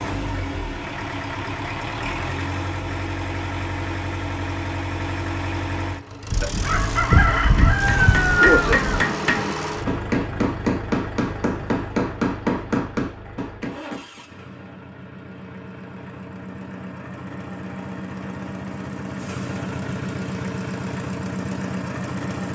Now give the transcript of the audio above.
(no speech)